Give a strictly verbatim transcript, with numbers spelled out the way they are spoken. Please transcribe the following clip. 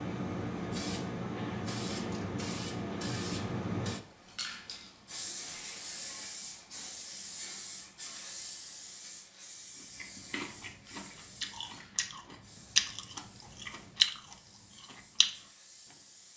(no speech)